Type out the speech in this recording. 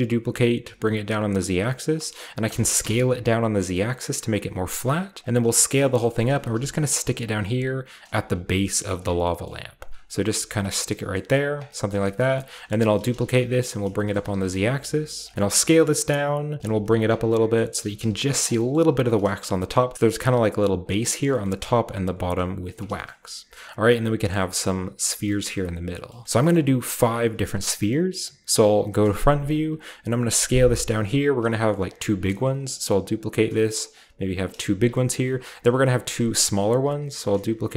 duplicate to bring it down on the z-axis, and I can scale it down on the z-axis to make it more flat, and then we'll scale the whole thing up, and we're just going to stick it down here at the base of the lava lamp. So just kind of stick it right there, something like that, and then I'll duplicate this and we'll bring it up on the z-axis, and I'll scale this down and we'll bring it up a little bit so that you can just see a little bit of the wax on the top. So there's kind of like a little base here on the top and the bottom with wax. All right, and then we can have some spheres here in the middle. So I'm going to do 5 different spheres. So I'll go to front view and I'm going to scale this down here. We're going to have like 2 big ones. So I'll duplicate this, maybe have 2 big ones here. Then we're going to have 2 smaller ones. So I'll duplicate